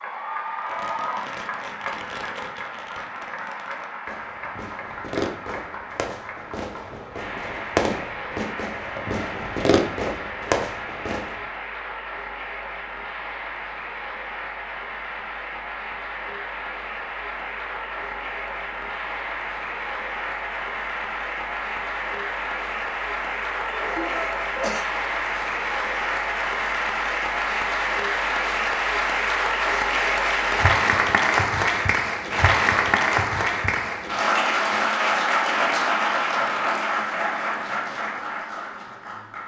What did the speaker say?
(no speech)